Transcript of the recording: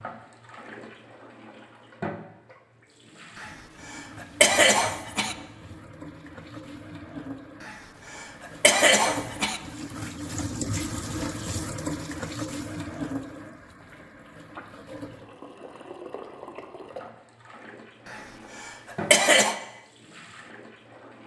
(no speech)